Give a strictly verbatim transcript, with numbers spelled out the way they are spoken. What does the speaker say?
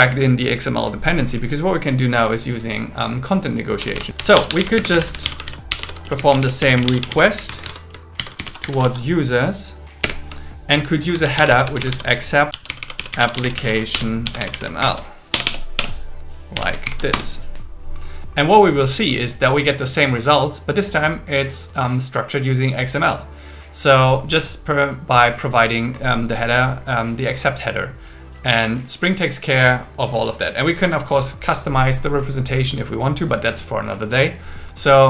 in the X M L dependency, because what we can do now is using um, content negotiation. So we could just perform the same request towards users and could use a header, which is accept application X M L, like this. And what we will see is that we get the same results, but this time it's um, structured using X M L. So just per, by providing um, the header, um, the accept header. And Spring takes care of all of that. And we can, of course, customize the representation if we want to, but that's for another day. So